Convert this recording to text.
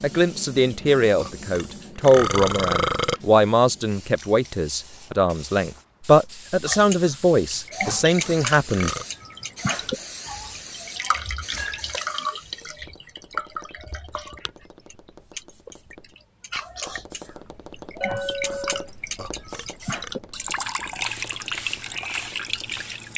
A glimpse of the interior of the coat told Romoran why Marsden kept waiters at arm's length. But at the sound of his voice, the same thing happened.